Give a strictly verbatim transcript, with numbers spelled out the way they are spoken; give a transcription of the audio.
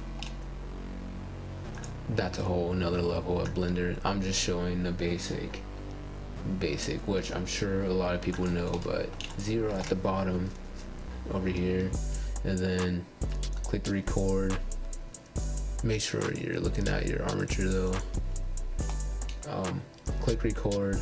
that's a whole another level of Blender. I'm just showing the basic basic which I'm sure a lot of people know, but zero at the bottom over here, and then click record. Make sure you're looking at your armature though. Um, click record,